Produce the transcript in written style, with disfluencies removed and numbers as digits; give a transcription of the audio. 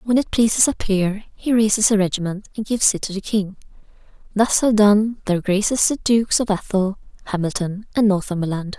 When it pleases a peer, he raises a regiment and gives it to the king. Thus have done their graces the Dukes of Athol, Hamilton, and Northumberland.